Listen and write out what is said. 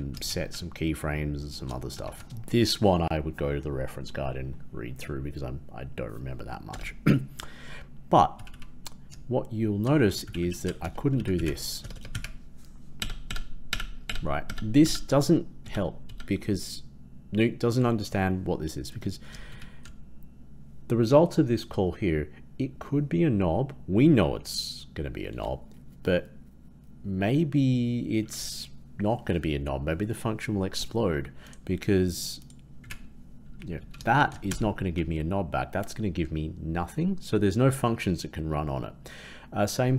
set some keyframes and some other stuff. This one I would go to the reference guide and read through because I don't remember that much. But what you'll notice is that I couldn't do this. Right, this doesn't help because Nuke doesn't understand what this is, because the result of this call here, it could be a knob. We know it's going to be a knob, but maybe it's not going to be a knob. Maybe the function will explode, because that is not going to give me a knob back. That's going to give me nothing. So there's no functions that can run on it. Same